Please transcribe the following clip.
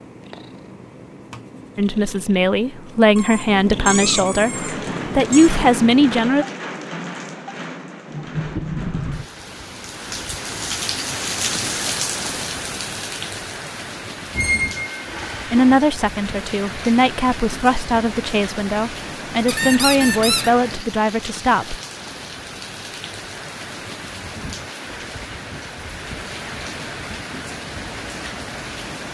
And Mrs. Maylie, laying her hand upon his shoulder, that youth has many generous... In another second or two, the nightcap was thrust out of the chaise window, and a stentorian voice bellowed to the driver to stop.